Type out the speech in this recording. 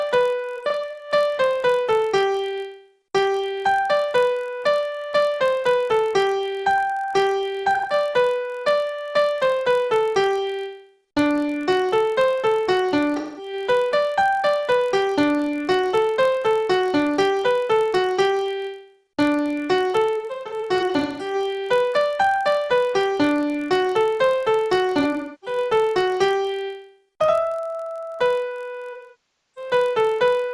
(no speech)